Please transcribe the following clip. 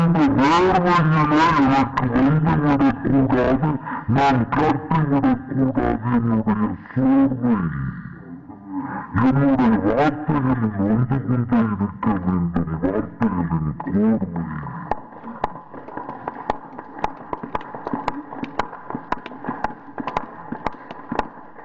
(no speech)